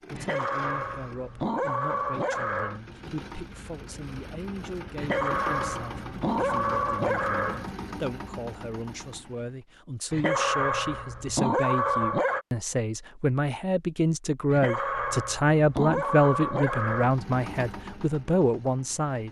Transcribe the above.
Temple Rock are not great children who pick faults in the angel Gabriel himself. Don't call her untrustworthy until you're sure she has disobeyed you. Anna says, when my hair begins to grow, to tie a black velvet ribbon around my head with a bow at one side.